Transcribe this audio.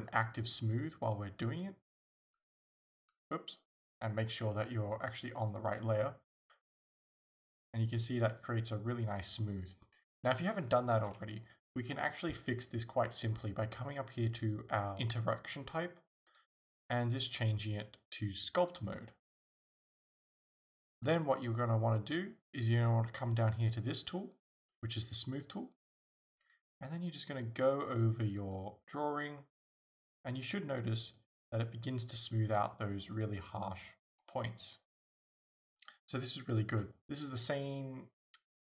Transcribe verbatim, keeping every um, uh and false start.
active smooth while we're doing it. Oops. And make sure that you're actually on the right layer. And you can see that creates a really nice smooth. Now, if you haven't done that already, we can actually fix this quite simply by coming up here to our interaction type and just changing it to sculpt mode. Then what you're going to want to do is you're going to want to come down here to this tool, which is the smooth tool. And then you're just going to go over your drawing, and you should notice that it begins to smooth out those really harsh points. So this is really good. This is the same